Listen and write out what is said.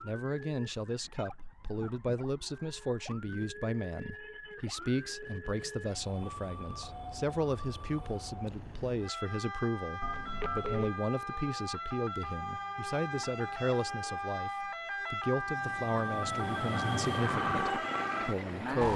Never again shall this cup, polluted by the lips of misfortune, be used by man. He speaks and breaks the vessel into fragments. Several of his pupils submitted plays for his approval, but only one of the pieces appealed to him. Beside this utter carelessness of life, the guilt of the flower master becomes insignificant.